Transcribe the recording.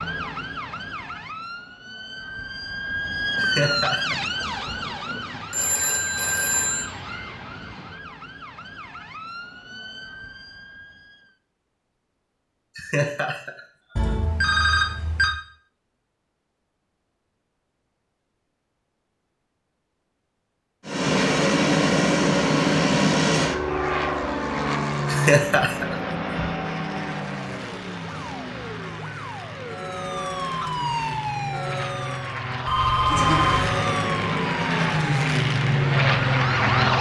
(no speech)